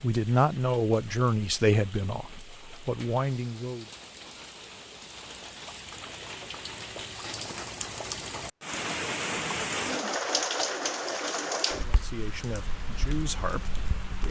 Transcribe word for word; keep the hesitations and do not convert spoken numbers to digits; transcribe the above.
We did not know what journeys they had been on, what winding roads. Pronunciation of Jew's harp.